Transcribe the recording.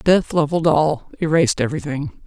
Death Level Doll erased everything.